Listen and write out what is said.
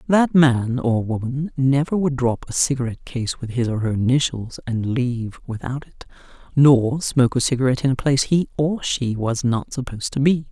That man or woman never would drop a cigarette case with his or her initials and leave without it, nor smoke a cigarette in a place he or she was not supposed to be.